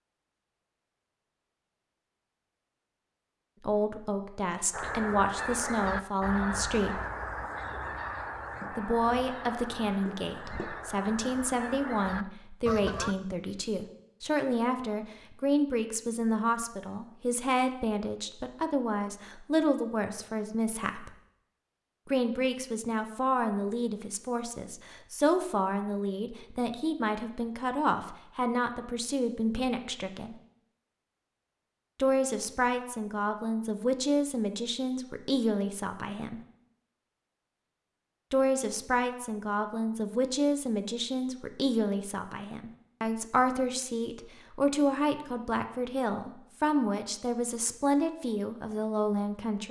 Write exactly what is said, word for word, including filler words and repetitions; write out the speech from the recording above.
Old Oak gasped and watched the snow falling on the street. The Boy of the Canongate, seventeen seventy-one through eighteen thirty-two. Shortly after, Green Breeks was in the hospital, his head bandaged, but otherwise little the worse for his mishap. Green Breeks was now far in the lead of his forces, so far in the lead that he might have been cut off had not the pursued been panic-stricken. Stories of sprites and goblins, of witches and magicians were eagerly sought by him. Stories of sprites and goblins, of witches and magicians were eagerly sought by him. Arthur's Seat, or to a height called Blackford Hill, from which there was a splendid view of the lowland country.